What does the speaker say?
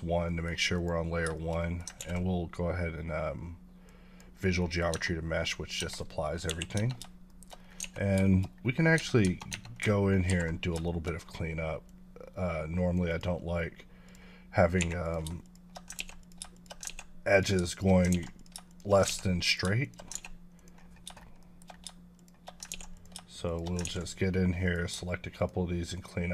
1 to make sure we're on layer 1, and we'll go ahead and visual geometry to mesh, which just applies everything. And we can actually go in here and do a little bit of cleanup. Normally I don't like having edges going less than straight. So we'll just get in here, select a couple of these and clean